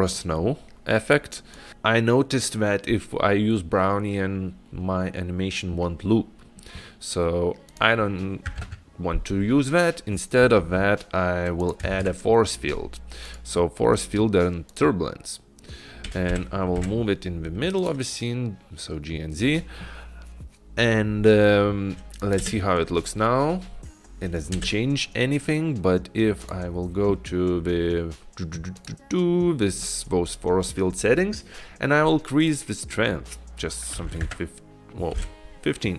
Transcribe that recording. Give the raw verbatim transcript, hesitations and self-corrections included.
snow effect. I noticed that if I use brownie and my animation won't loop, so I don't want to use that. Instead of that, I will add a force field. So force field and turbulence, and I will move it in the middle of the scene, so G and Z, and um, let's see how it looks now. It doesn't change anything, but if I will go to the to this those force field settings, and I will increase the strength, just something well, fifteen,